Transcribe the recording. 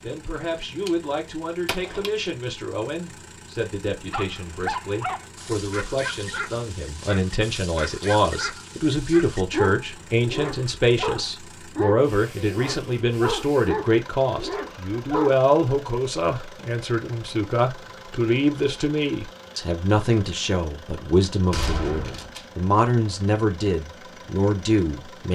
Then perhaps you would like to undertake the mission, Mr. Owen, said the deputation briskly, for the reflection stung him, unintentional as it was. It was a beautiful church, ancient and spacious. Moreover, it had recently been restored at great cost. You do well, Hokosa, answered Umsuka, to leave this to me. To have nothing to show but wisdom of the world. The moderns never did, nor do,